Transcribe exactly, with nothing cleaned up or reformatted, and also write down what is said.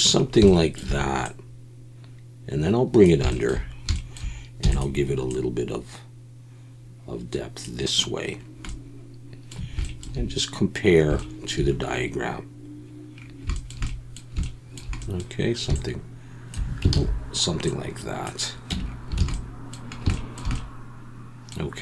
something like that. And then I'll bring it under and I'll give it a little bit of, of depth this way. And just compare to the diagram. Okay, something, something like that. Okay.